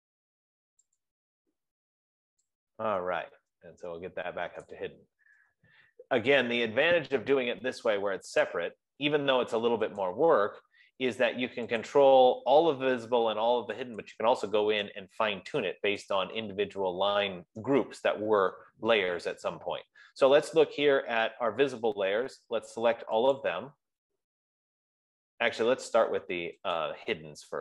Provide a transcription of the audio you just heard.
All right, and so we'll get that back up to hidden. Again, the advantage of doing it this way where it's separate, even though it's a little bit more work, is that you can control all of the visible and all of the hidden, but you can also go in and fine tune it based on individual line groups that were layers at some point. So let's look here at our visible layers. Let's select all of them. Actually, let's start with the hiddens